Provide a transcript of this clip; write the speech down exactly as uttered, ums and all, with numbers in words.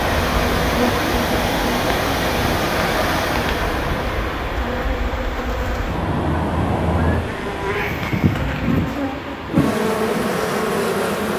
(no speech)